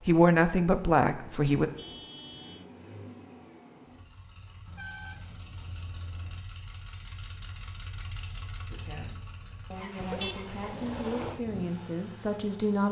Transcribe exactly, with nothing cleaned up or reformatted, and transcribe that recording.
He wore nothing but black, for he would When identifying past and new experiences, such as do not